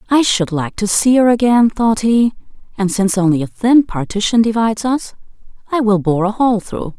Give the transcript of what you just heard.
I should like to see her again, thought he, and since only a thin partition divides us, I will bore a hole through.